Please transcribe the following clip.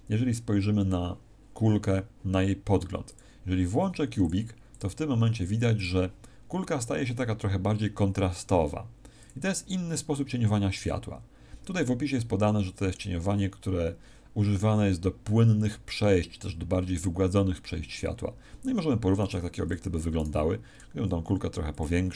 jeżeli spojrzymy na kulkę, na jej podgląd. Jeżeli włączę Cubic, to w tym momencie widać, że kulka staje się taka trochę bardziej kontrastowa. I to jest inny sposób cieniowania światła. Tutaj w opisie jest podane, że to jest cieniowanie, które używane jest do płynnych przejść, też do bardziej wygładzonych przejść światła. No i możemy porównać, jak takie obiekty by wyglądały, gdybym tą kulkę trochę powiększył.